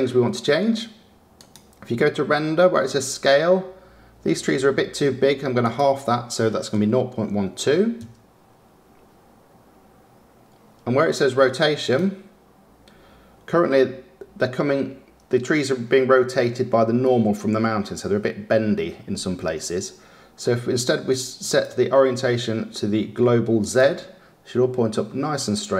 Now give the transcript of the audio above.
things we want to change. If you go to render where it says scale, these trees are a bit too big. I'm going to half that, so that's going to be 0.12. And where it says rotation, currently the trees are being rotated by the normal from the mountain, so they're a bit bendy in some places. So if instead we set the orientation to the global Z, it should all point up nice and straight.